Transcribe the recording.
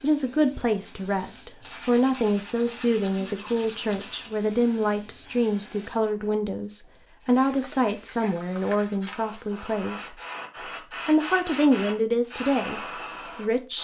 It is a good place to rest, for nothing is so soothing as a cool church where the dim light streams through colored windows, and out of sight somewhere an organ softly plays. And the heart of England it is today, rich,